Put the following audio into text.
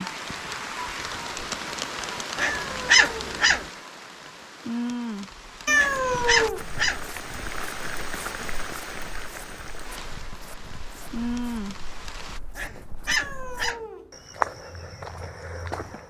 (no speech)